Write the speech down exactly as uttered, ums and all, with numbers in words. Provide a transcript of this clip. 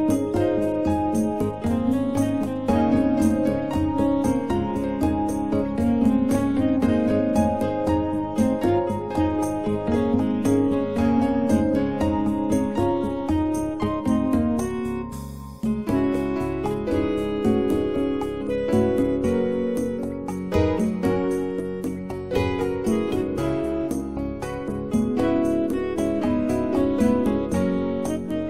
(no speech)